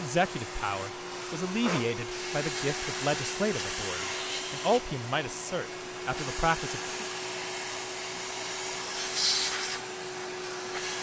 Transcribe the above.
executive power was alleviated by the gift of legislative authority, and opium might assert, after the practice of